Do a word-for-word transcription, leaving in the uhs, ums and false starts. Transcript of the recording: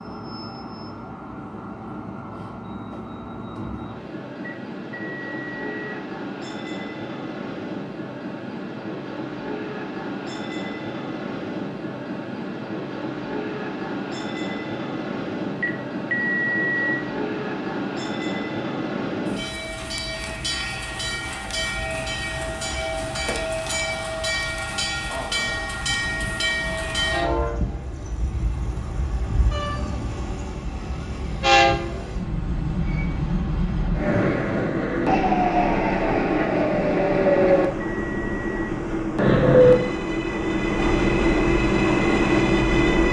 (no speech)